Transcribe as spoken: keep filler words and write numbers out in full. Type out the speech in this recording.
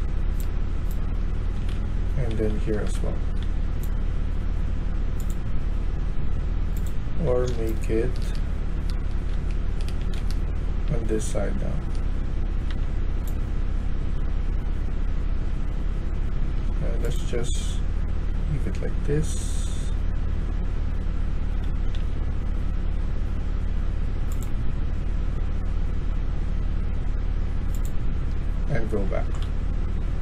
And then here as well. Or make it on this side down. Uh, let's just leave it like this. And go back.